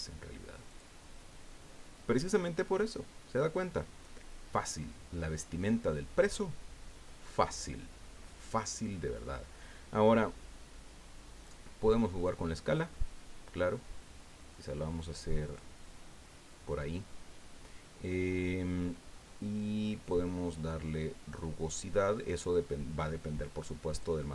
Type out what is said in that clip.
en realidad. Precisamente por eso, ¿se da cuenta? Fácil, la vestimenta del preso, fácil, fácil de verdad. Ahora, podemos jugar con la escala, claro, quizá lo vamos a hacer por ahí. Y podemos darle rugosidad, eso va a depender por supuesto del